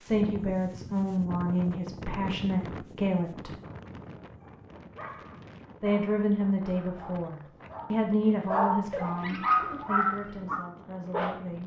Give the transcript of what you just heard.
St. Hubert's own longing, his passionate Gelübt. They had driven him the day before. He had need of all his calm, and he gripped himself resolutely.